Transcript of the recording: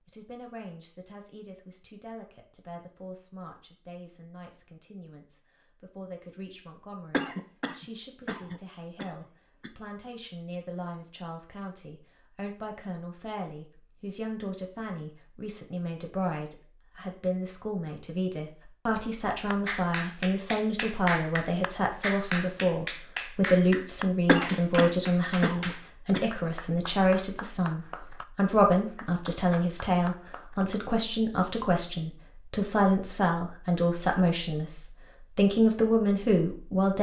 It had been arranged that as Edith was too delicate to bear the forced march of days and nights' continuance before they could reach Montgomery, she should proceed to Hay Hill, a plantation near the line of Charles County, owned by Colonel Fairley, whose young daughter Fanny, recently made a bride, had been the schoolmate of Edith. The party sat round the fire in the same little parlour where they had sat so often before, with the lutes and wreaths embroidered on the hangings, and Icarus in the chariot of the sun, and Robin, after telling his tale, answered question after question, till silence fell and all sat motionless, thinking of the woman who, while